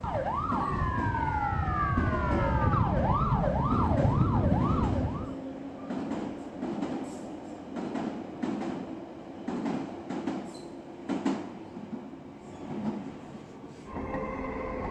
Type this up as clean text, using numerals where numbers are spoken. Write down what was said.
(no speech)